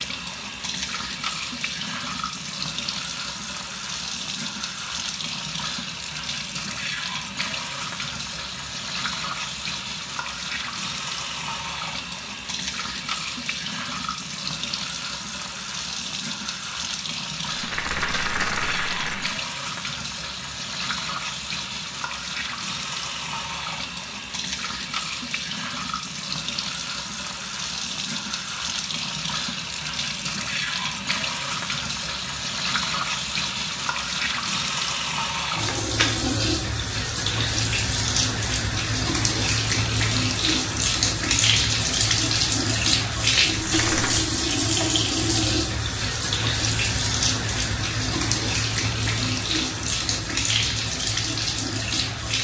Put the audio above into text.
(no speech)